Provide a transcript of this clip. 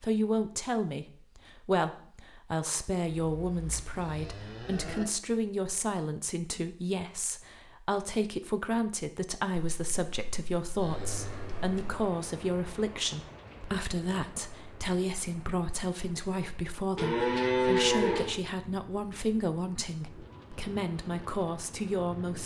for you won't tell me. Well, I'll spare your woman's pride, and construing your silence into yes, I'll take it for granted that I was the subject of your thoughts, and the cause of your affliction. After that, Taliesin brought Elphin's wife before them, and showed that she had not one finger wanting. Commend my cause to your most